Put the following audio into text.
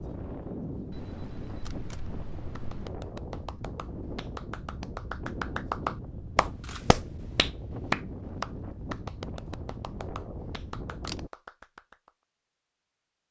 (no speech)